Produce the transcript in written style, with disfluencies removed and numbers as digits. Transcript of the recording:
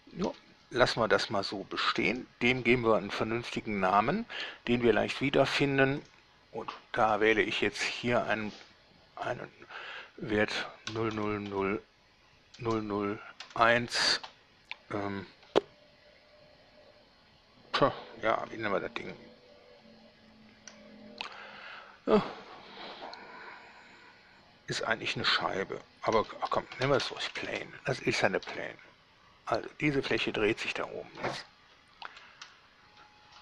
Ja, lassen wir das mal so bestehen. Dem geben wir einen vernünftigen Namen, den wir leicht wiederfinden. Und da wähle ich jetzt hier einen Wert 000001. Ja, wie nennen wir das Ding? Ja, ist eigentlich eine Scheibe. Aber komm, nehmen wir es durch Plane. Das ist eine Plane. Also diese Fläche dreht sich da oben jetzt.